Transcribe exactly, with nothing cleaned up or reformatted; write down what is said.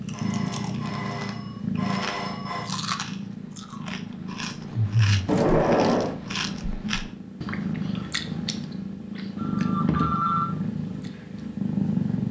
(no speech)